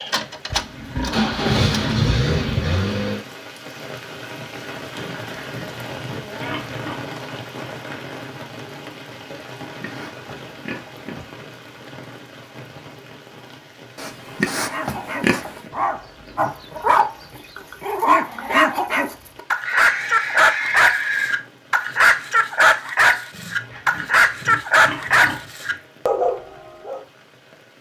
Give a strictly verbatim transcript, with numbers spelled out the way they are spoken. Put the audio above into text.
(no speech)